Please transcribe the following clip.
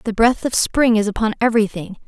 The breath of spring is upon everything.